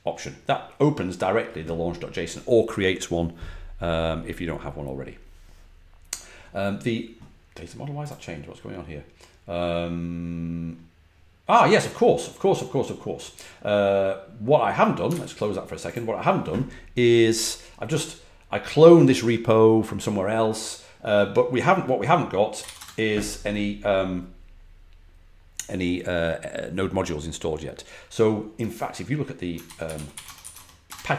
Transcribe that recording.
option. That opens directly the launch.json or creates one if you don't have one already. The data model, why has that changed? What's going on here? Yes, of course. What I haven't done, let's close that for a second. What I haven't done is I cloned this repo from somewhere else, but what we haven't got is any Node modules installed yet. So in fact, if you look at the